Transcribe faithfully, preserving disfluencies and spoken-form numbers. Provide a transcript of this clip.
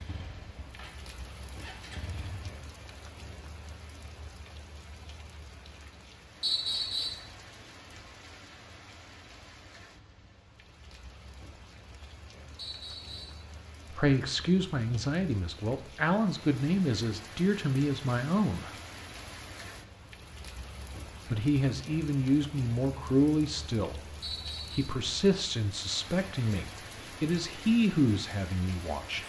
Pray excuse my anxiety, Miss Gwilt. Alan's good name is as dear to me as my own. But he has even used me more cruelly still. He persists in suspecting me. It is he who is having me watched.